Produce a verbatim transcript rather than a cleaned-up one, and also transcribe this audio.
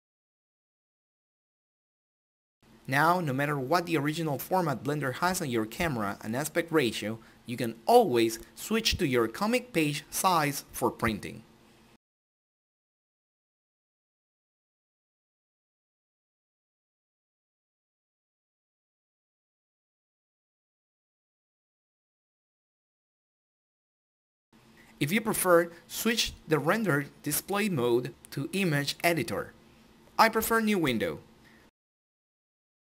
Now, no matter what the original format Blender has on your camera and aspect ratio, you can always switch to your comic page size for printing. If you prefer, switch the render display mode to image editor. I prefer new window.